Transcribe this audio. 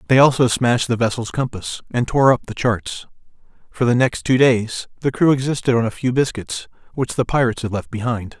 They also smashed the vessel's compass and tore up the charts. For the next 2 days, the crew existed on a few biscuits, which the pirates had left behind.